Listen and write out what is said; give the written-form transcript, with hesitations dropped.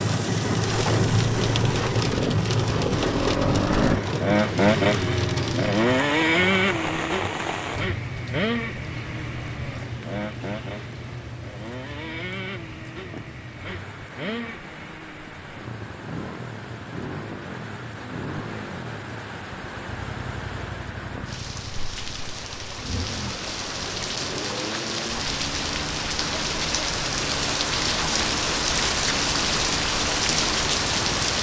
(no speech)